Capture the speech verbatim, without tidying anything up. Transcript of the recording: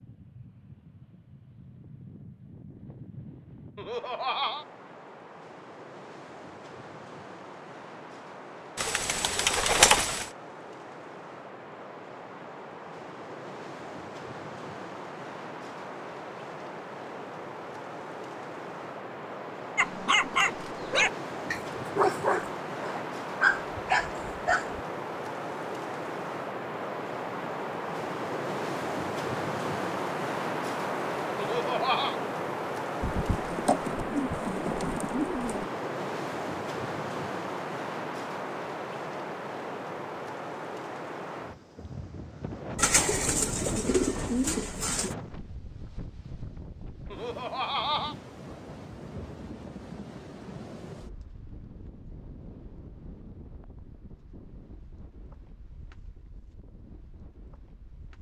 (no speech)